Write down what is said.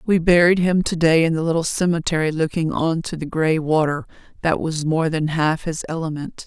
We buried him today in the little cemetery looking onto the gray water that was more than half his element.